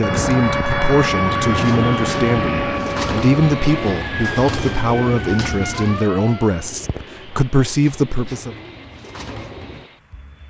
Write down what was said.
that seemed proportioned to human understanding, and even the people who felt the power of interest in their own breasts could perceive the purpose of